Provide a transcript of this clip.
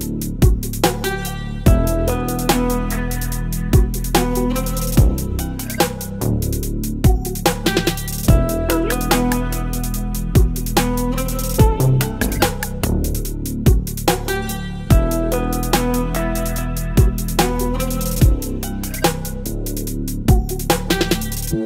(no speech)